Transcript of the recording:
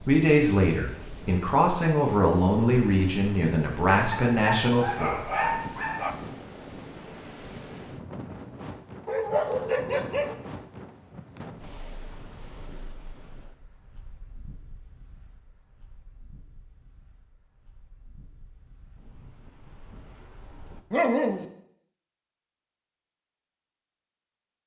3 days later, in crossing over a lonely region near the Nebraska National Forest,